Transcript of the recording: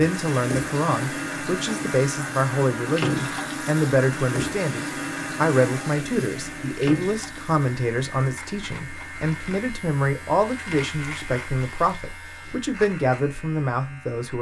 Then to learn the Quran, which is the basis of our holy religion, and the better to understand it, I read with my tutors, the ablest commentators on its teaching, and committed to memory all the traditions respecting the Prophet, which have been gathered from the mouth of those who